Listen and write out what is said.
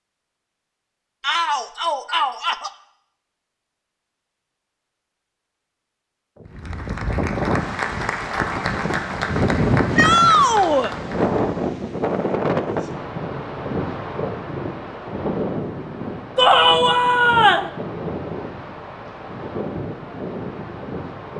Ow! Ow! Ow! Ow!